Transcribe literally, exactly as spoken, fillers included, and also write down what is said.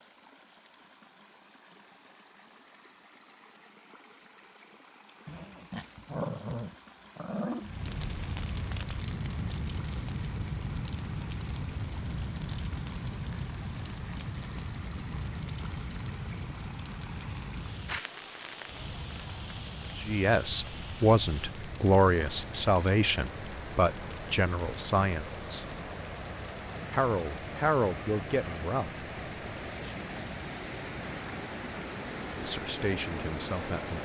G S wasn't glorious salvation, but general science. Harold, Harold, you're getting rough. Sir stationed himself at